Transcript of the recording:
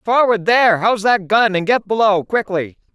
Forward there! How's that gun? And get below, quickly!